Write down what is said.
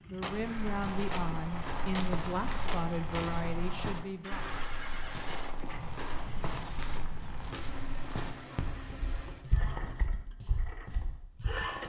The rim round the eyes in the black-spotted variety should be black.